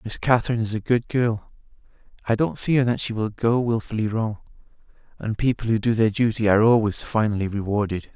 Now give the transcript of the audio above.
Miss Catherine is a good girl. I don't fear that she will go wilfully wrong, and people who do their duty are always finally rewarded.